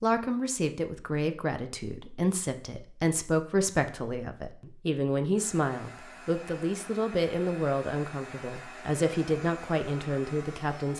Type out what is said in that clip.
Larkham received it with grave gratitude and sipped it and spoke respectfully of it. Even when he smiled, looked the least little bit in the world uncomfortable, as if he did not quite enter into the captain's